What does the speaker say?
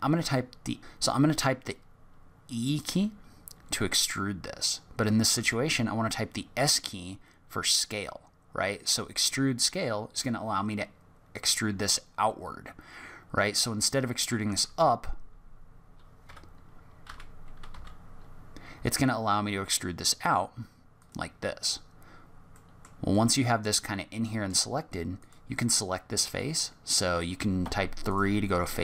I'm going to type the E key to extrude this. But in this situation, I want to type the S key for scale, right? So extrude scale is going to allow me to extrude this outward, right? So instead of extruding this up, it's going to allow me to extrude this out like this. Well, once you have this kind of in here and selected, you can select this face. So you can type 3 to go to face